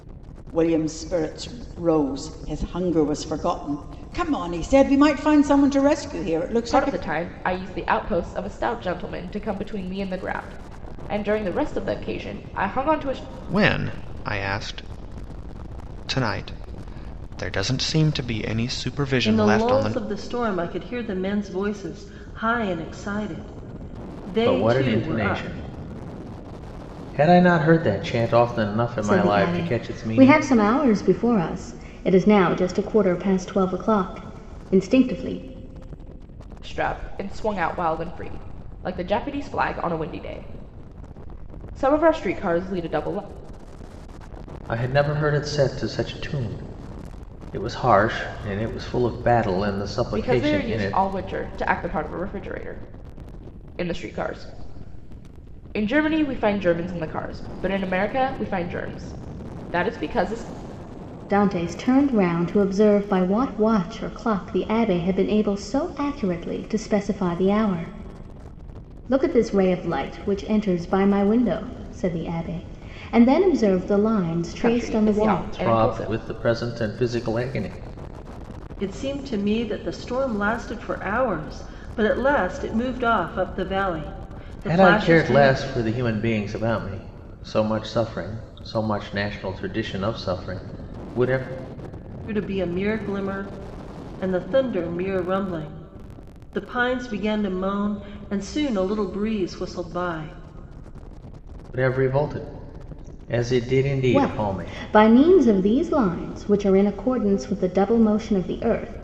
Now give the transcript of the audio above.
William's spirits rose. His hunger was forgotten. "Come on," he said. "We might find someone to rescue here. It looks like part of the time, I used the outposts of a stout gentleman to come between me and the ground. And during the rest of the occasion, I hung on to his... When? I asked. Tonight. There doesn't seem to be any supervision left on the... In the lulls of the storm, I could hear the men's voices, high and excited. They, but what an intonation. Had I not heard that chant often enough in my life to catch its meaning? We have some hours before us. It is now just 12:15 o'clock. Instinctively. Strap and swung out wild and free, like the Japanese flag on a windy day. Some of our streetcars lead a double line. I had never heard it set to such a tune. It was harsh, and it was full of battle and the supplication in it. Because they are used all winter to act the part of a refrigerator. In the streetcars. In Germany, we find Germans in the cars, but in America, we find germs. That is because Dantes turned round to observe by what watch or clock the Abbé had been able so accurately to specify the hour. "Look at this ray of light which enters by my window," said the Abbé, and then observed the lines traced on the wall. Throbbed with the present and physical agony. It seemed to me that the storm lasted for hours, but at last it moved off up the valley. Had I cared less for the human beings about me, so much suffering, so much national tradition of suffering, would have to be a mere glimmer, and the thunder mere rumbling. The pines began to moan, and soon a little breeze whistled by. Would have revolted, as it did indeed upon me. By means of these lines, which are in accordance with the double motion of the earth,